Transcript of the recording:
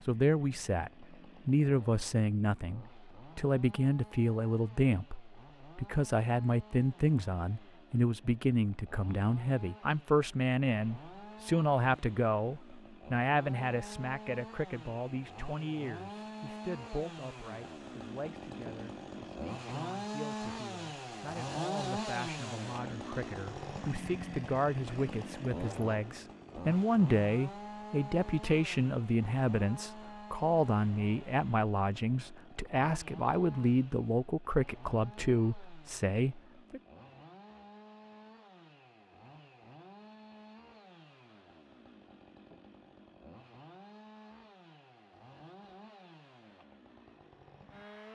So there we sat, neither of us saying nothing, till I began to feel a little damp, because I had my thin things on, and it was beginning to come down heavy. I'm first man in. Soon I'll have to go, and I haven't had a smack at a cricket ball these 20 years. He stood bolt upright, his legs together, his feet heel to heel, not at all in the fashion of a modern cricketer, who seeks to guard his wickets with his legs. And one day, a deputation of the inhabitants called on me at my lodgings to ask if I would lead the local cricket club to, say,